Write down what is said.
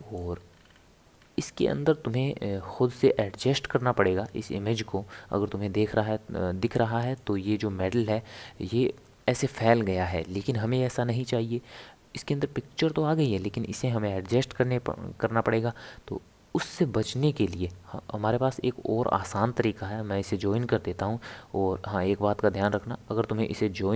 और इसके अंदर तुम्हें खुद से एडजस्ट करना पड़ेगा इस इमेज को। अगर तुम्हें दिख रहा है तो ये जो मेडल है ये ऐसे फैल गया है, लेकिन हमें ऐसा नहीं चाहिए। इसके अंदर पिक्चर तो आ गई है लेकिन इसे हमें एडजस्ट करना पड़ेगा। तो उससे बचने के लिए हमारे पास एक और आसान तरीका है। मैं इसे ज्वाइन कर देता हूँ। और हाँ, एक बात का ध्यान रखना, अगर तुम्हें इसे ज्वाइन